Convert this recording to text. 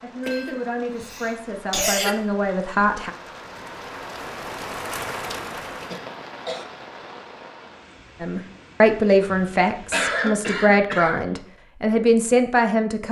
Teresa would only distress herself by running away with Hardhack. Great believer in facts, Mr. Gradgrind, and had been sent by him to